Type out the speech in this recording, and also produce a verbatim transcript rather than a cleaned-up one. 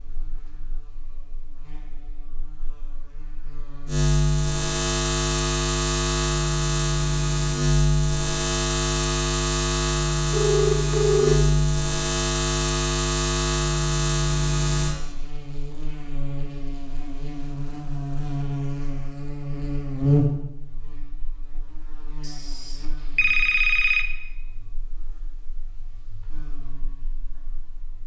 (no speech)